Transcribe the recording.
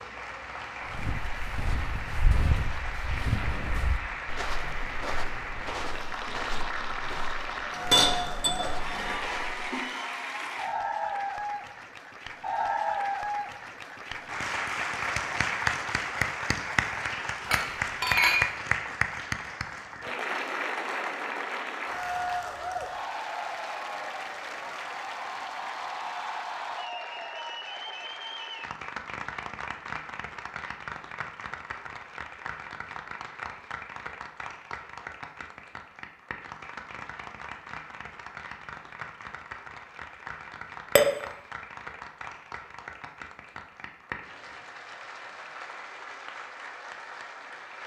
(no speech)